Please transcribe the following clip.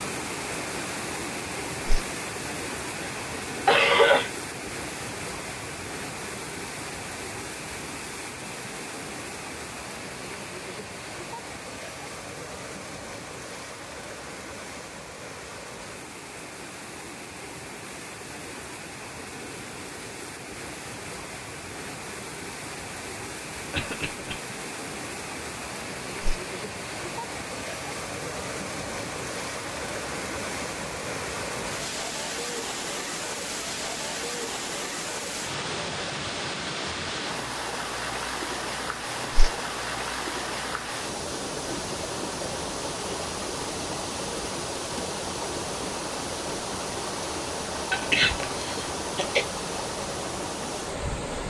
(no speech)